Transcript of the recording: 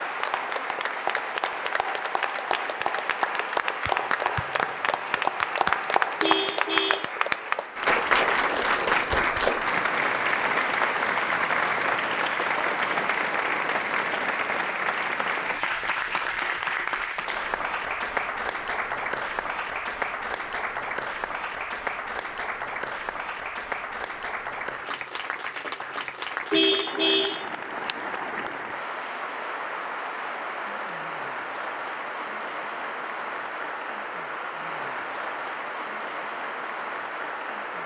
(no speech)